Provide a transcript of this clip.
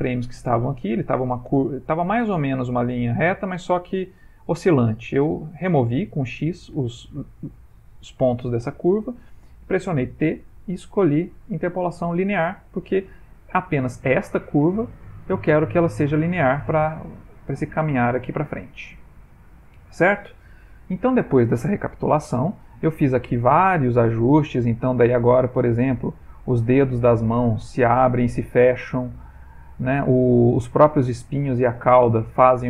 prêmios que estavam aqui, ele estava mais ou menos uma linha reta, mas só que oscilante. Eu removi com X os pontos dessa curva, pressionei T e escolhi interpolação linear, porque apenas esta curva eu quero que ela seja linear para esse caminhar aqui para frente. Certo? Então, depois dessa recapitulação, eu fiz aqui vários ajustes. Então, daí agora, por exemplo, os dedos das mãos se abrem e se fecham, né? Os próprios espinhos e a cauda fazem